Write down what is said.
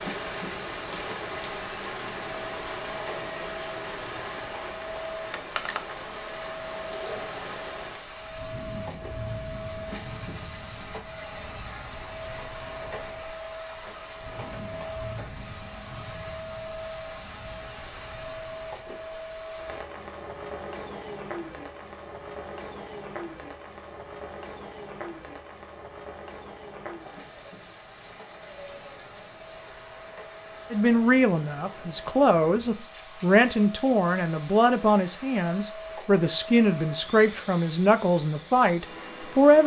Had been real enough. His clothes, rent and torn, and the blood upon his hands, where the skin had been scraped from his knuckles in the fight, forever